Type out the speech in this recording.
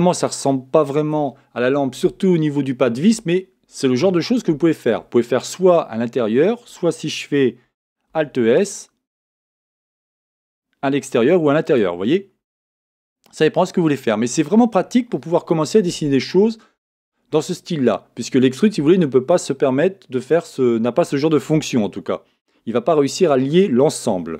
Ça ressemble pas vraiment à la lampe, surtout au niveau du pas de vis, mais c'est le genre de choses que vous pouvez faire. Vous pouvez faire soit à l'intérieur, soit si je fais Alt S, à l'extérieur ou à l'intérieur, vous voyez? Ça dépend de ce que vous voulez faire, mais c'est vraiment pratique pour pouvoir commencer à dessiner des choses dans ce style-là, puisque l'extrude, si vous voulez, ne peut pas se permettre de faire n'a pas ce genre de fonction en tout cas. Il ne va pas réussir à lier l'ensemble.